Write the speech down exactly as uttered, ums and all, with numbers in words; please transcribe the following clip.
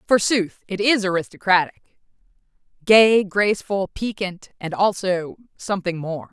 Forsooth, it is aristocratic. Gay, graceful, piquant, and also something more.